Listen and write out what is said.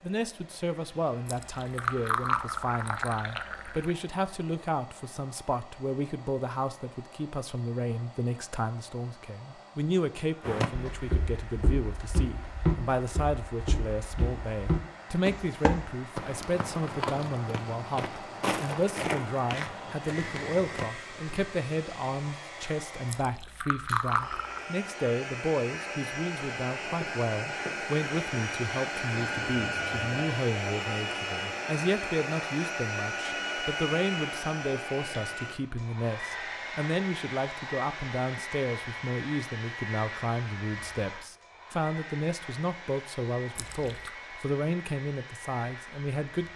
The nest would serve us well in that time of year when it was fine and dry, but we should have to look out for some spot where we could build a house that would keep us from the rain the next time the storms came. We knew a cape there from which we could get a good view of the sea, and by the side of which lay a small bay. To make these rainproof, I spread some of the gum on them while hot, and this, when dry, had the look of oilcloth and kept the head, arms, chest and back free from damp. Next day, the boys, whose wounds were now quite well, went with me to help to move the bees to the new home we had made for them. As yet we had not used them much, but the rain would someday force us to keep in the nest, and then we should like to go up and down stairs with more ease than we could now climb the rude steps. We found that the nest was not built so well as we thought, for the rain came in at the sides, and we had good